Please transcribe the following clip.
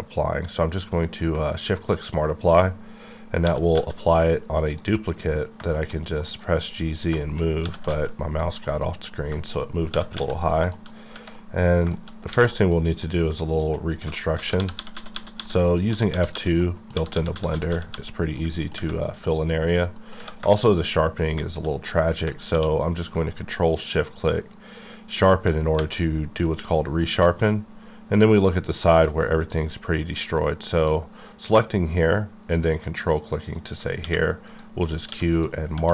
applying. So I'm just going to shift click Smart Apply, and that will apply it on a duplicate that I can just press GZ and move, but my mouse got off screen so it moved up a little high. And the first thing we'll need to do is a little reconstruction. So using F2 built into Blender is pretty easy to fill an area. Also the sharpening is a little tragic, so I'm just going to Control Shift click Sharpen in order to do what's called resharpen. And then we look at the side where everything's pretty destroyed. So selecting here and then control clicking to say here, we'll just cue and mark